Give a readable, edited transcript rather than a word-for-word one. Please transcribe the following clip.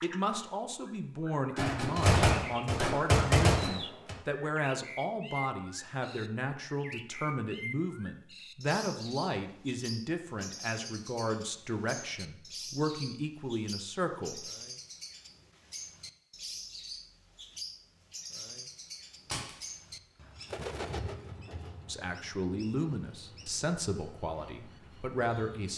It must also be borne in mind on the part of Newton that whereas all bodies have their natural determinate movement, that of light is indifferent as regards direction, working equally in a circle. It's actually luminous, sensible quality, but rather a